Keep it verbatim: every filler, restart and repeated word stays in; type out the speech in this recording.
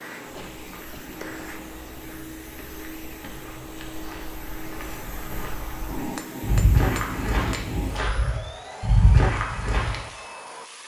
(no speech)